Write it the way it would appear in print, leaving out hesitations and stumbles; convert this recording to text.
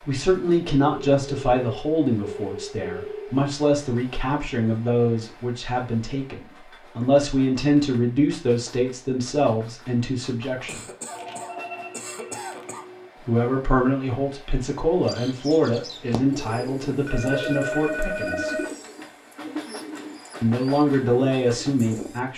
We certainly cannot justify the holding of forts there, much less the recapturing of those which have been taken, unless we intend to reduce those states themselves into subjection. Whoever permanently holds Pensacola and Florida is entitled to the possession of Fort Pickens. No longer delay assuming actual